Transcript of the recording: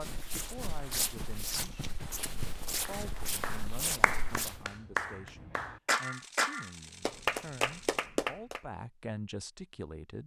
But before I was within sight, Baldwin came running out from behind the station, and seeing me, turned, called back, and gesticulated